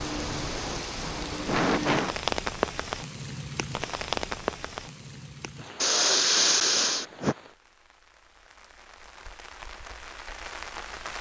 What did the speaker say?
(no speech)